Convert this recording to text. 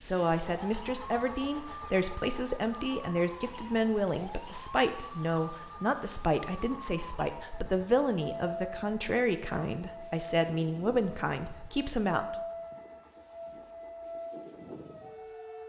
So I said, Mistress Everdeen, there's places empty and there's gifted men willing, but the spite, no, not the spite, I didn't say spite, but the villainy of the contrary kind, I said, meaning womankind, keeps 'em out.